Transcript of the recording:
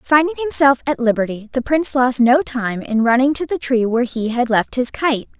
Finding himself at liberty, the prince lost no time in running to the tree where he had left his kite.